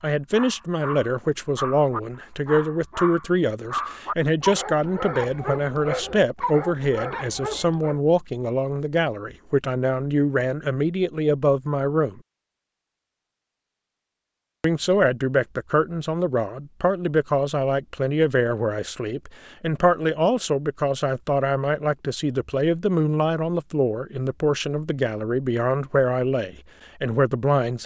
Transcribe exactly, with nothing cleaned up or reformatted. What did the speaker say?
I had finished my letter, which was a long one, together with two or three others, and had just got into bed when I heard a step overhead as of someone walking along the gallery, which I now knew ran immediately above my room. Doing so, I drew back the curtains on the rod, partly because I like plenty of air where I sleep, and partly also because I thought I might like to see the play of the moonlight on the floor in the portion of the gallery beyond where I lay, and where the blinds